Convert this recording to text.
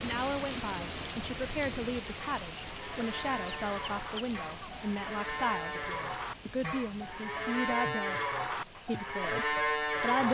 An hour went by, and she prepared to leave the cottage, when a shadow fell across the window, and Matlock Styles appeared. "A good deal, missy, 'deed I does," he declared, "but I done